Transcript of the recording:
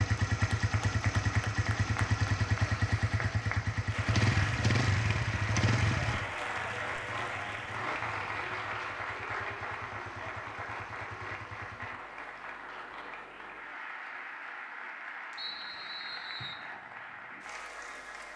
(no speech)